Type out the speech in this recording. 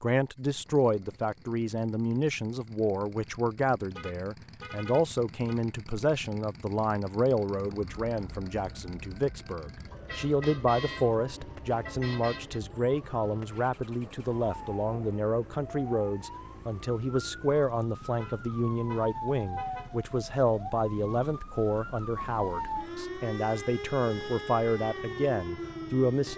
Grant destroyed the factories and the munitions of war which were gathered there, and also came into possession of the line of railroad which ran from Jackson to Vicksburg. Shielded by the forest, Jackson marched his gray columns rapidly to the left along the narrow country roads until he was square on the flank of the Union right wing, which was held by the 11th Corps under Howard, and as they turned were fired at again through a